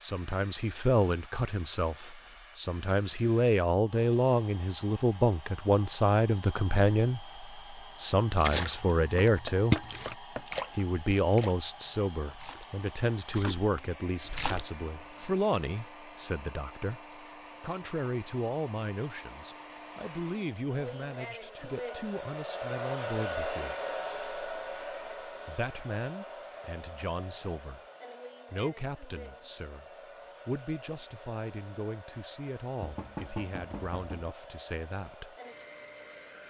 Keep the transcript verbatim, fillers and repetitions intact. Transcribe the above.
Sometimes he fell and cut himself. Sometimes he lay all day long in his little bunk at one side of the companion. Sometimes, for a day or two, he would be almost sober, and attend to his work at least passably. "Trelawney," said the doctor, "contrary to all my notions, I believe you have managed to get two honest men on board with you. That man and John Silver. No captain, sir, would be justified in going to sea at all if he had ground enough to say that."